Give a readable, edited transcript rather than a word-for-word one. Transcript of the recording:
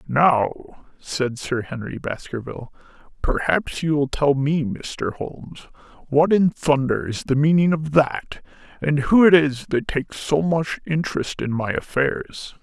"Now," said Sir Henry Baskerville, "perhaps you will tell me, Mr. Holmes, what in thunder is the meaning of that, and who it is that takes so much interest in my affairs."